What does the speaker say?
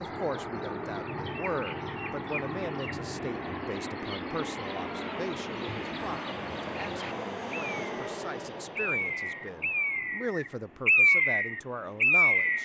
Of course, we don't doubt every word, but when a man makes a statement based upon personal observation, it is profitable to ask him what his precise experience has been, merely for the purpose of adding to our own knowledge.